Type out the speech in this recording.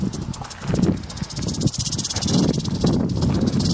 (no speech)